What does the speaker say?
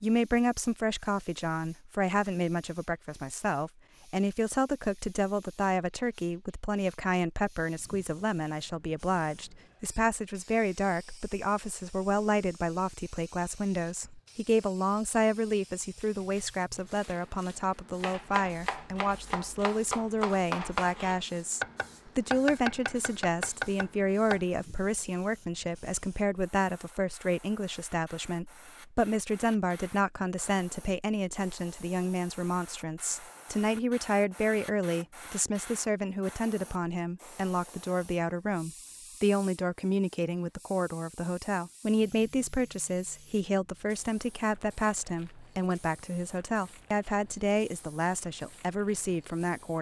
You may bring up some fresh coffee, John, for I haven't made much of a breakfast myself, and if you'll tell the cook to devil the thigh of a turkey with plenty of cayenne pepper and a squeeze of lemon, I shall be obliged." This passage was very dark, but the offices were well lighted by lofty plate-glass windows. He gave a long sigh of relief as he threw the waste scraps of leather upon the top of the low fire, and watched them slowly smolder away into black ashes. The jeweler ventured to suggest the inferiority of Parisian workmanship as compared with that of a first-rate English establishment, but Mr. Dunbar did not condescend to pay any attention to the young man's remonstrance. Tonight he retired very early, dismissed the servant who attended upon him, and locked the door of the outer room, the only door communicating with the corridor of the hotel. When he had made these purchases, he hailed the first empty cab that passed him, and went back to his hotel. "The I've had today is the last I shall ever receive from that quarter,"